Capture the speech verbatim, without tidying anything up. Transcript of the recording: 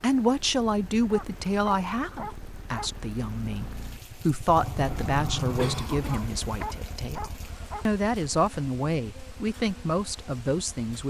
"And what shall I do with the tail I have?" asked the young mink, who thought that the bachelor was to give him his white-tipped tail. "No, that is often the way. We think most of those things